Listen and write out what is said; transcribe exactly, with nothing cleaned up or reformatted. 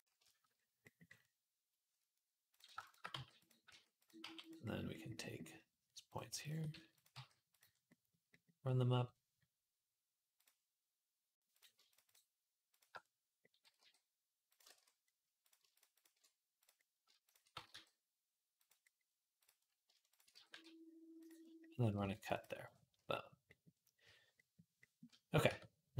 And then we can take these points here, run them up. And then run a cut there. Boom. Okay,